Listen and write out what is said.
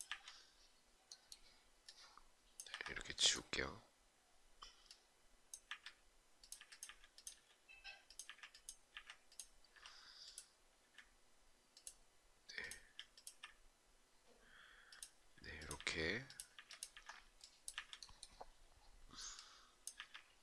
이렇게 지울게요. 네, 이렇게